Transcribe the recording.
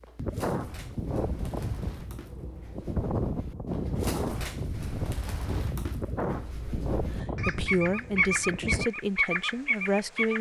The pure and disinterested intention of rescuing